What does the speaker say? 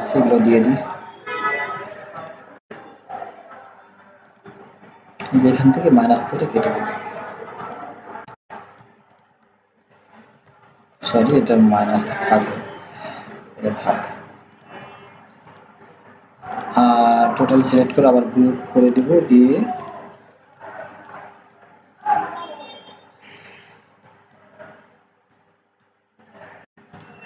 সেগুলো দিয়ে দিই। যেখান থেকে -3 কেটে দেব, সরি এটা মাইনাস থাকবে, এটা থাক। আর টোটাল সিলেক্ট করে আবার গ্রুপ করে দিব, দিয়ে